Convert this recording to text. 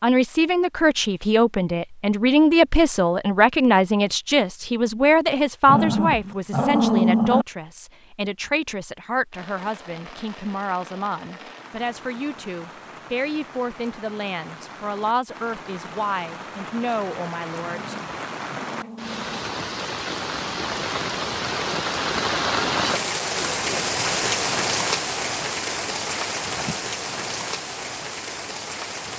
On receiving the kerchief, he opened it, and reading the epistle and recognizing its gist, he was aware that his father's wife was essentially an adulteress and a traitress at heart to her husband, King Kamar al-Zaman. But as for you two, bear ye forth into the land, for Allah's earth is wide, and know, O my lords,